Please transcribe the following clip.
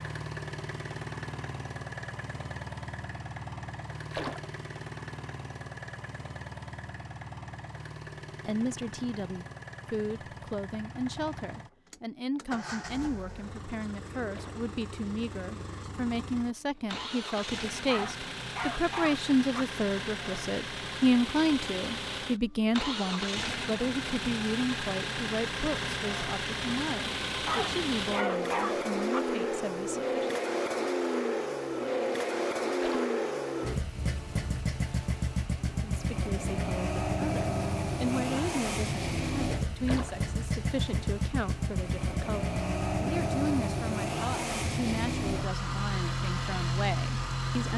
And Mr. TW, food, clothing, and shelter. An income from any work in preparing the first would be too meager. For making the second, he felt a distaste. The preparations of the third requisite he inclined to. He began to wonder whether he could be reading quite the right books for his object in life. It should be boring, only Kate said recently. Conspicuously followed with the other, and where there is no difference between the sexes sufficient to account for their different colors. We are doing this for my father, who naturally doesn't want anything thrown away. He's